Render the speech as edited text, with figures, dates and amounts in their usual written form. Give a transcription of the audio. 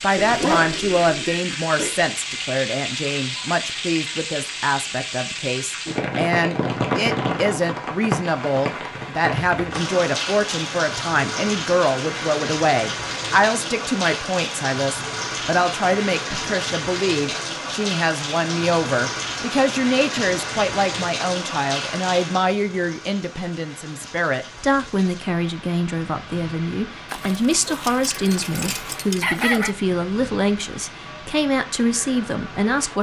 By that time, she will have gained more sense, declared Aunt Jane, much pleased with this aspect of the case. And it isn't reasonable that having enjoyed a fortune for a time, any girl would throw it away. I'll stick to my point, Silas, but I'll try to make Patricia believe she has won me over, because your nature is quite like my own, child, and I admire your independence and spirit. Dark when the carriage again drove up the avenue, and Mr. Horace Dinsmore, who was beginning to feel a little anxious, came out to receive them and asked what